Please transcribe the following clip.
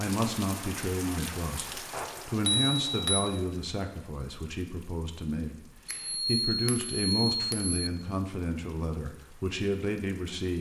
I must not betray my trust. To enhance the value of the sacrifice which he proposed to make, he produced a most friendly and confidential letter, which he had lately received